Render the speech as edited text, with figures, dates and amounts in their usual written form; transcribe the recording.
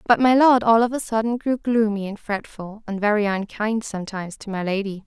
But my lord all of a sudden grew gloomy and fretful, and very unkind sometimes to my lady.